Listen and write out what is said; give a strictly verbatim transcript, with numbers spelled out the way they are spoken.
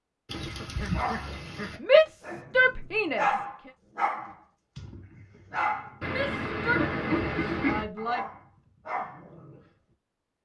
Mister Penis! Mister I'd like...